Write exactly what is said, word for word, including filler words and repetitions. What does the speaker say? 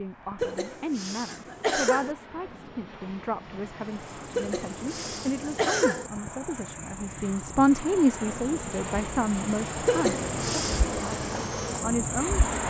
being awkward in any manner, whereby the slightest hint being dropped of his having such an intention, and it was only on the supposition of his being spontaneously solicited by some most kind and acceptable officer on his own part